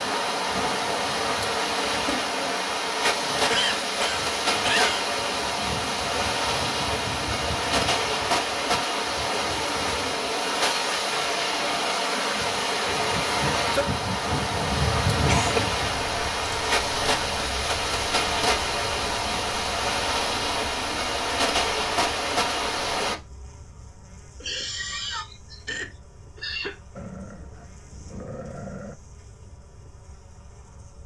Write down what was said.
(no speech)